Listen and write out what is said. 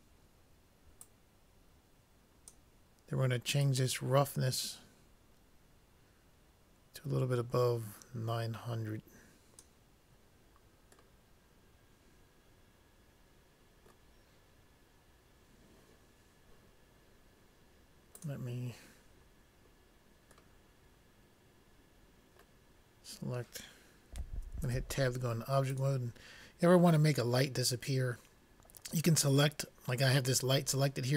Then we're going to change this roughness to a little bit above 900. Let me select. I'm going to hit tab to go into object mode. And you ever want to make a light disappear? You can select, like I have this light selected here.